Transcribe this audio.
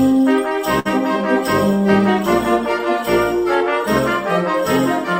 (no speech)